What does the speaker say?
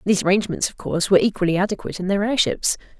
These arrangements, of course, were equally adequate in their airships,